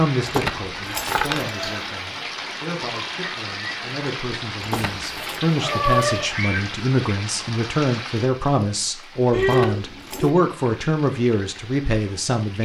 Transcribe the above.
From this difficulty, Stella is working, whereby Hitler and other persons of means furnish the passage money to immigrants in return for their promise, or bond, to work for a term of years to repay the sum advanced.